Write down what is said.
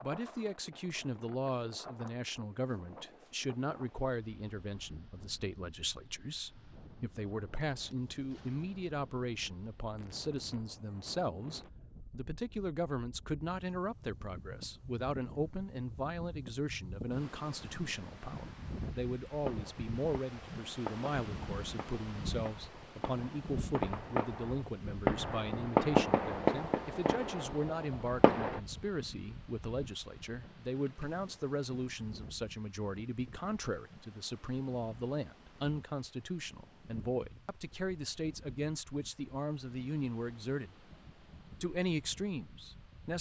But if the execution of the laws of the national government should not require the intervention of the state legislatures, if they were to pass into immediate operation upon the citizens themselves, the particular governments could not interrupt their progress without an open and violent exertion of an unconstitutional power. They would always be more ready to pursue the milder course of putting themselves upon an equal footing with the delinquent members by an imitation of their example. If the judges were not embarked in a conspiracy with the legislature, they would pronounce the resolutions of such a majority to be contrary to the supreme law of the land, unconstitutional, and void, up to carry the states against which the arms of the Union were exerted to any extremes